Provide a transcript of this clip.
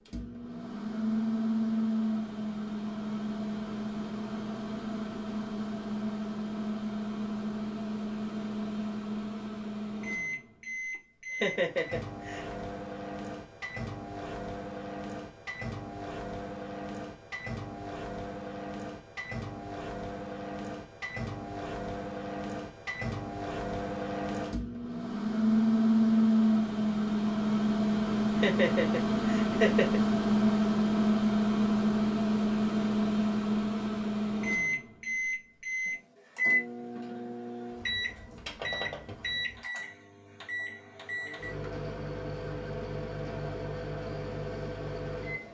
(no speech)